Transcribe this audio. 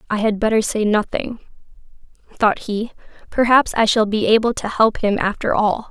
I had better say nothing, thought he. Perhaps I shall be able to help him after all.